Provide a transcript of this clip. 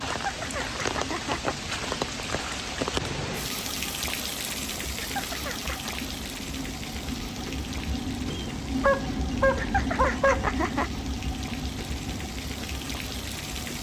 (no speech)